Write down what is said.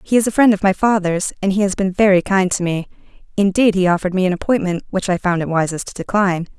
He is a friend of my father's, and he has been very kind to me. Indeed, he offered me an appointment, which I found it wisest to decline.